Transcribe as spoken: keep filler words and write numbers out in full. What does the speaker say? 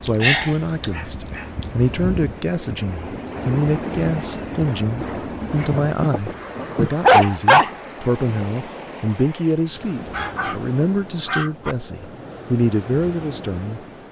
So I went to an oculist, and he turned a gasogen, I mean a gas engine, into my eye. I got lazy, Torpenhow, and Binky at his feet, but remembered to stir Bessie, who needed very little stirring,